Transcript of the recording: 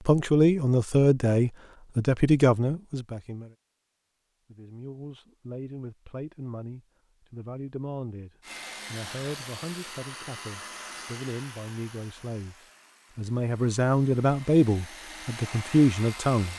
Punctually on the third day, the Deputy Governor was back in Merrick, with his mules laden with plate and money to the value demanded, and a herd of 100 head of cattle driven in by Negro slaves, as may have resounded about Babel at the confusion of tongues.